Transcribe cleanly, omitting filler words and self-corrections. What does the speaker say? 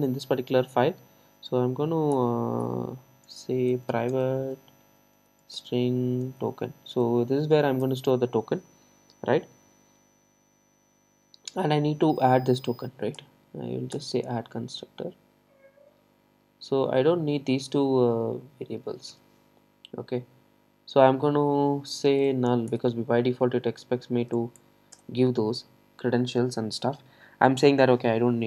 in this particular file. So I'm going to say private string token. So this is where I'm going to store the token, right? And I need to add this token, right? I will just say add constructor. So I don't need these two variables. Okay, so I'm going to say null because by default it expects me to give those credentials and stuff. I'm saying that okay, I don't need